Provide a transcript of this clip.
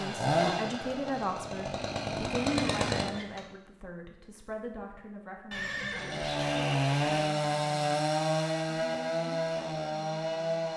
Educated at Oxford, he came in the lifetime of Edward III to spread the doctrine of Reformation.